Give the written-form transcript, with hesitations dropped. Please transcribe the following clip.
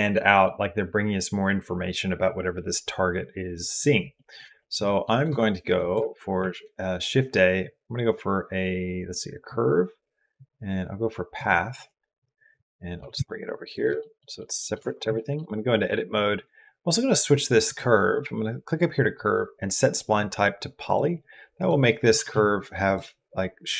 and out like they're bringing us more information about whatever this target is seeing. So I'm going to go for Shift A. I'm going to go for a curve, and I'll go for path, and I'll just bring it over here so it's separate to everything. I'm going to go into edit mode. I'm also going to switch this curve. I'm going to click up here to curve and set spline type to poly. That will make this curve have like